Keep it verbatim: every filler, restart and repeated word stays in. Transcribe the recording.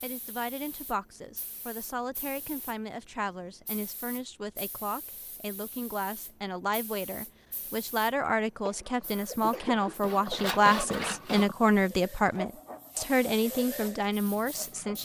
It is divided into boxes for the solitary confinement of travelers and is furnished with a clock, a looking glass, and a live waiter, which latter article is kept in a small kennel for washing glasses in a corner of the apartment. Heard anything from Dinah Morse since